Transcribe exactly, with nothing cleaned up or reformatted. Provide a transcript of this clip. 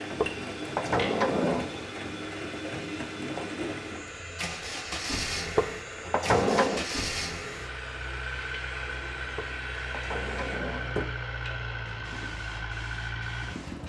(no speech)